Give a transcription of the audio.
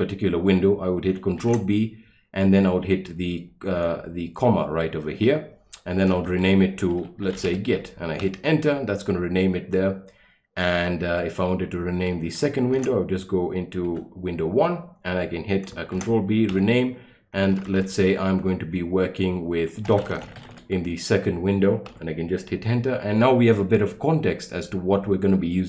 particular window, I would hit Control B, and then I would hit the comma right over here, and then I would rename it to, let's say, Git, and I hit Enter. That's going to rename it there. And if I wanted to rename the second window, I would just go into window 1, and I can hit Control B, rename, and let's say I'm going to be working with Docker in the second window, and I can just hit Enter, and now we have a bit of context as to what we're going to be using.